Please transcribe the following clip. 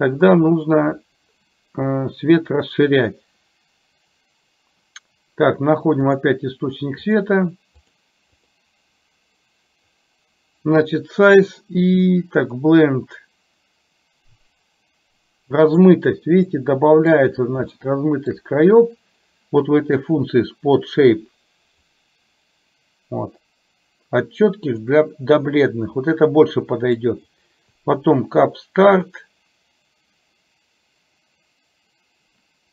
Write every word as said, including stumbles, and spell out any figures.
тогда нужно э, свет расширять. Так, находим опять источник света. Значит, size и так blend. Размытость. Видите, добавляется, значит, размытость краев. Вот в этой функции spot shape. Вот. От четких для, до бледных. Вот это больше подойдет. Потом cap start.